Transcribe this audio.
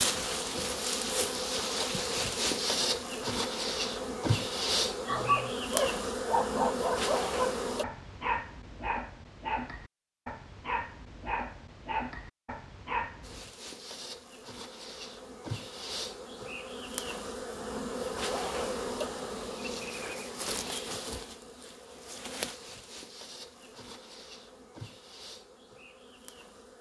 (no speech)